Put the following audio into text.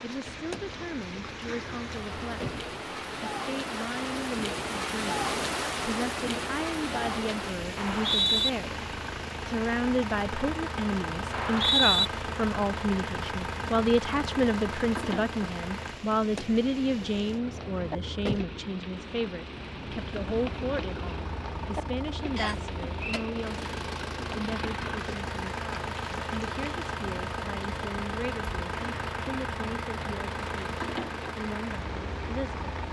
It was still determined to reconquer the flesh, a state lying in the midst of Germany, possessed entirely by the Emperor and Duke of Bavaria, surrounded by potent enemies and cut off from all communication. While the attachment of the prince to Buckingham, while the timidity of James, or the shame of changing his favourite, kept the whole court in awe, the Spanish ambassador, Inoioso, endeavoured to open his own cause, and to cure his fear by instilling greater fear in the 20th year of his reign, in one battle, Elizabeth.